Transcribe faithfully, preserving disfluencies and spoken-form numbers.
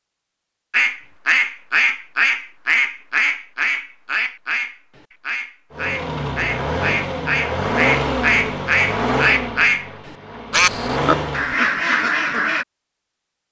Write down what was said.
(no speech)